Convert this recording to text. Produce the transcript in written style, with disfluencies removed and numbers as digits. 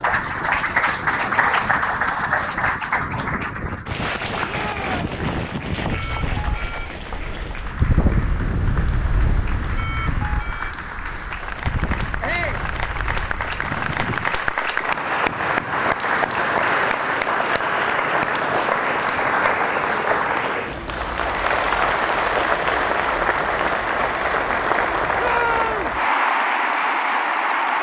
(no speech)